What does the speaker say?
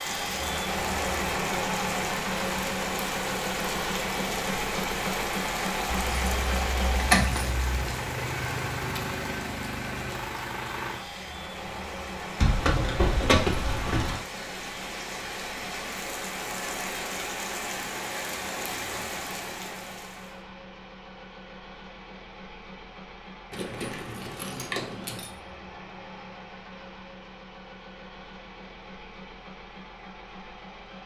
(no speech)